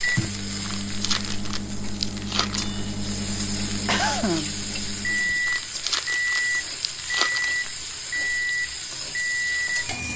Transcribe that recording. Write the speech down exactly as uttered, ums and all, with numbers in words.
(no speech)